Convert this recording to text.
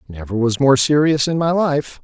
Never was more serious in my life.